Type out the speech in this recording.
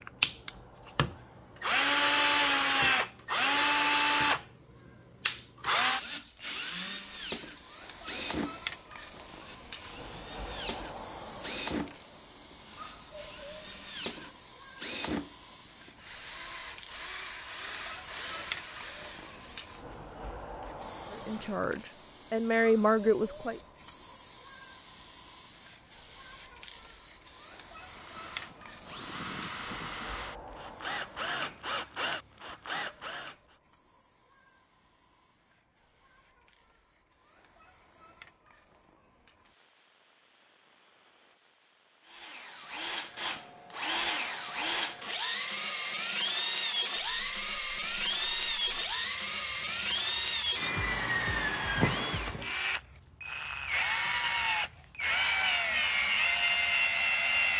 In charge, and Mary Margaret was quite